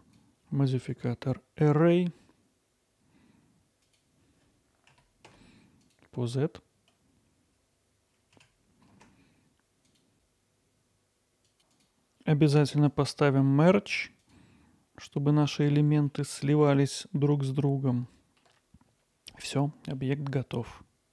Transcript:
modificator array по z. Обязательно поставим merge, чтобы наши элементы сливались друг с другом. Все, объект готов.